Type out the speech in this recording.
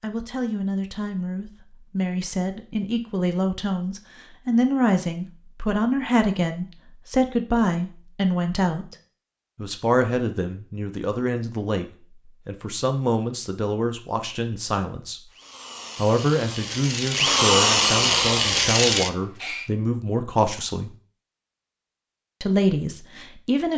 "I will tell you another time, Ruth," Mary said, in equally low tones, and then rising, put on her hat again, said good bye, and went out. It was far ahead of them, near the other end of the lake, and for some moments the Delawares watched it in silence. However, as they drew near the shore and found themselves in shallow water, they moved more cautiously. To ladies, even if